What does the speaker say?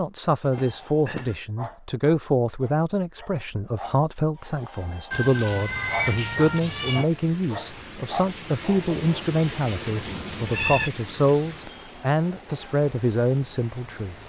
not suffer this 4th edition to go forth without an expression of heartfelt thankfulness to the Lord for his goodness in making use of such a feeble instrumentality for the profit of souls and the spread of his own simple truth.